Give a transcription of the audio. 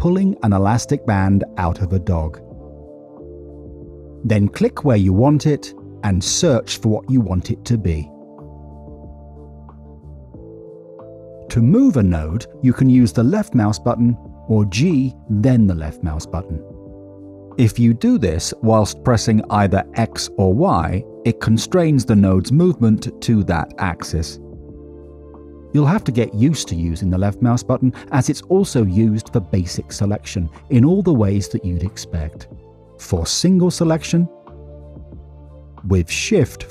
pulling an elastic band out of a dog. Then click where you want it and search for what you want it to be. To move a node, you can use the left mouse button or G, then the left mouse button. If you do this whilst pressing either X or Y, it constrains the node's movement to that axis. You'll have to get used to using the left mouse button, as it's also used for basic selection in all the ways that you'd expect. For single selection, with Shift